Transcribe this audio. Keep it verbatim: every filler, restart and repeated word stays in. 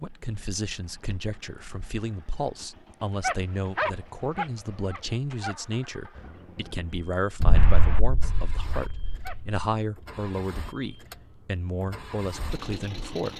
What can physicians conjecture from feeling the pulse, unless they know that according as the blood changes its nature, it can be rarefied by the warmth of the heart in a higher or lower degree, and more or less quickly than before?